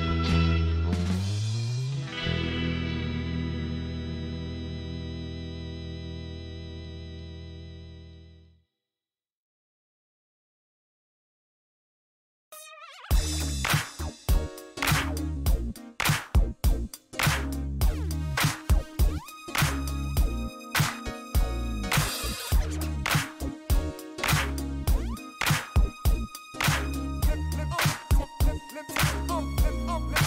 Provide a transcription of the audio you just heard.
(no speech)